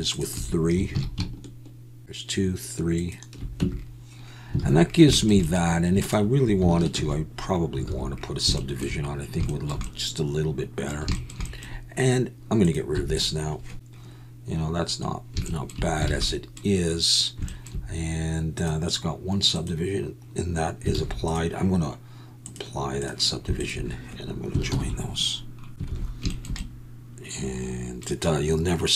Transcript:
is with 3. There's 2, 3. And that gives me that. And if I really wanted to, I probably want to put a subdivision on. I think it would look just a little bit better. And I'm going to get rid of this now. You know, that's not bad as it is. And that's got one subdivision, and that is applied. I'm going to apply that subdivision, and I'm going to join those. And you'll never